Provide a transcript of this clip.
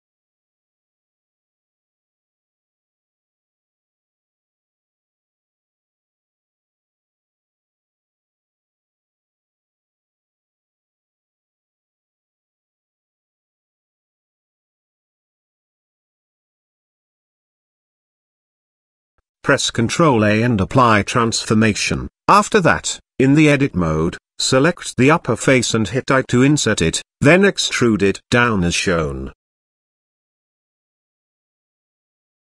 Press Ctrl A and apply transformation. After that, in the edit mode, select the upper face and hit I to insert it, then extrude it down as shown.